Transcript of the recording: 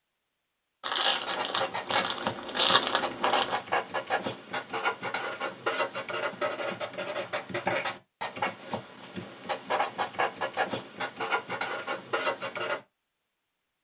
(no speech)